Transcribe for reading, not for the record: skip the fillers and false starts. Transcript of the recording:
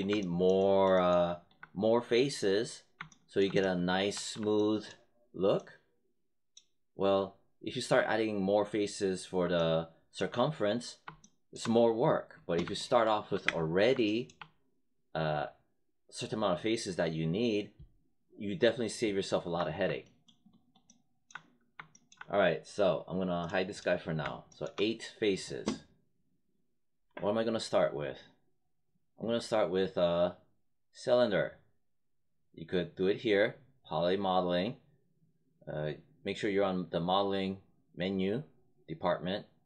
You need more faces so you get a nice smooth look. Well, if you start adding more faces for the circumference, it's more work. But if you start off with already a certain amount of faces that you need, you definitely save yourself a lot of headache. Alright, so I'm gonna hide this guy for now. So 8 faces. What am I gonna start with? I'm gonna start with a cylinder. You could do it here, poly modeling. Make sure you're on the modeling menu department.